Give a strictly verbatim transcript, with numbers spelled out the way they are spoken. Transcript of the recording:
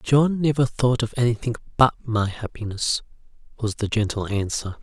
John never thought of anything but my happiness, was the gentle answer.